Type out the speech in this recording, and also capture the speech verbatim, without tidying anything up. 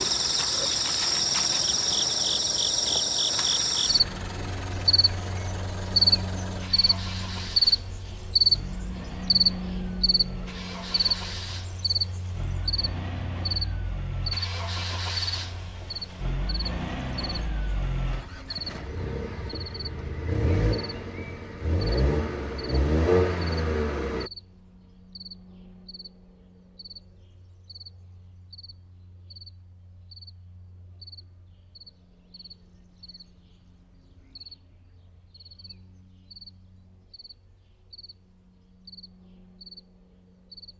(no speech)